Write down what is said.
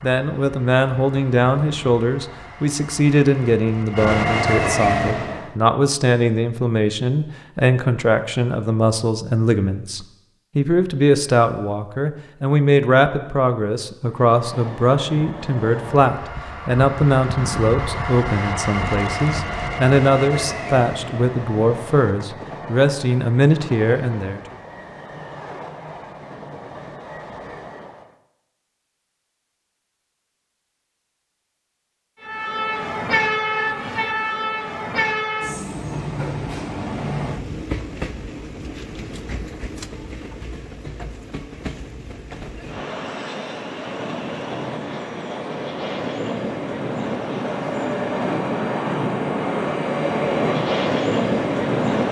Then, with the man holding down his shoulders, we succeeded in getting the bone into its socket, notwithstanding the inflammation and contraction of the muscles and ligaments. He proved to be a stout walker, and we made rapid progress across a brushy, timbered flat, and up the mountain slopes, open in some places, and in others thatched with dwarf firs, resting a minute here and there.